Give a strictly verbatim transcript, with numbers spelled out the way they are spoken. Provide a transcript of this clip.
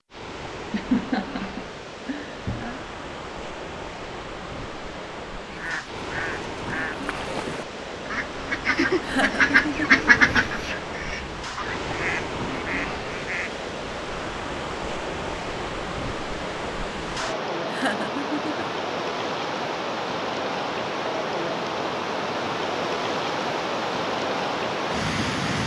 (no speech)